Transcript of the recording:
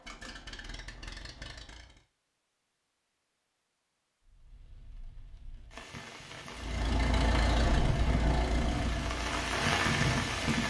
(no speech)